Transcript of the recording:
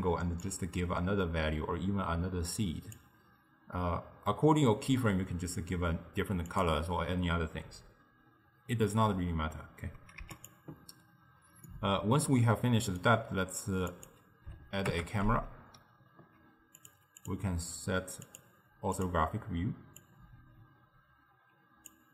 and just give another value or even another seed. According to your keyframe, you can just give a different colors or any other things. It does not really matter. Okay. Once we have finished that, let's add a camera. We can set orthographic view.